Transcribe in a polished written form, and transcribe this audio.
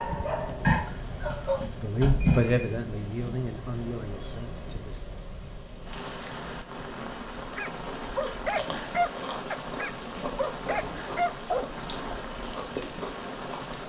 but evidently yielding and unyielding is sacred to this dog.